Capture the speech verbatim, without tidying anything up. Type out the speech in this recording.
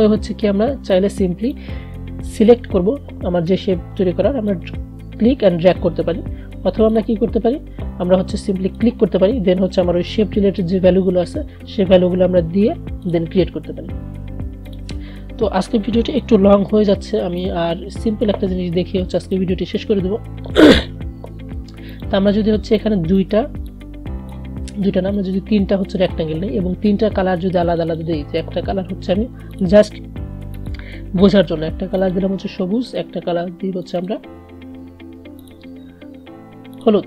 হচ্ছে কি আমরা চাইলে সিম্পলি সিলেক্ট করব আমার যে শেপ তৈরি করার, আমরা ক্লিক অ্যান্ড ড্র্যাগ করতে পারি, অথবা আমরা কি করতে পারি, আমরা হচ্ছে সিম্পলি ক্লিক করতে পারি, দেন হচ্ছে আমার ওই শেপ রিলেটেড যে ভ্যালুগুলো আছে সেই ভ্যালুগুলো আমরা দিয়ে দেন ক্রিয়েট করতে পারি। তো আজকে ভিডিওটি একটু লং হয়ে যাচ্ছে, আমি আর সিম্পল একটা জিনিস দেখিয়ে হচ্ছে আজকে ভিডিওটি শেষ করে দেবো। তা আমরা যদি হচ্ছে এখানে দুইটা দুইটা না আমরা যদি তিনটা হচ্ছে রেক্ট্যাঙ্গেল নেই এবং তিনটা কালার যদি আলাদা আলাদা দিই, যে একটা কালার হচ্ছে আমি জাস্ট বোঝার জন্য একটা কালার দিলাম হচ্ছে সবুজ, একটা কালার দিই হচ্ছে আমরা হলুদ,